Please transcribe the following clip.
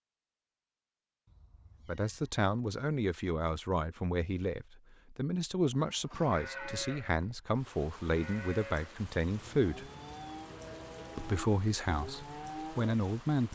But as the town was only a few hours' ride from where he lived, the minister was much surprised to see Hans come forth laden with a bag containing food. Before his house went an old man